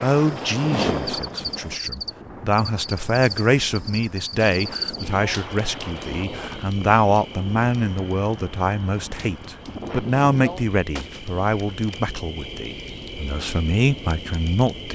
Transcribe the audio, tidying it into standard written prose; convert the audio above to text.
O Jesu, said Sir Tristram, thou hast a fair grace of me this day that I should rescue thee, and thou art the man in the world that I most hate. But now make thee ready, for I will do battle with thee, and as for me I can not